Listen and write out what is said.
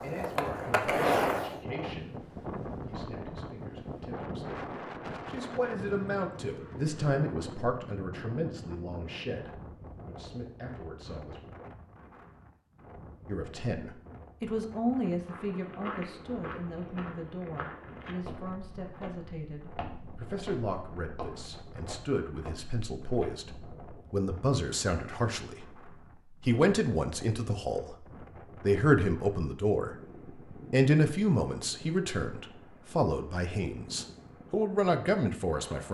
And as we provide education, he snapped his fingers contemptuously. Just what does it amount to? This time it was parked under a tremendously long shed, which Smith afterwards saw was a figure of 10. It was only as the figure of Uncle stood in the opening of the door that his firm step hesitated. Professor Locke read this and stood with his pencil poised when the buzzer sounded harshly. He went at once into the hall. They heard him open the door, and in a few moments he returned, followed by Haynes. Who would run our government for us, my friend?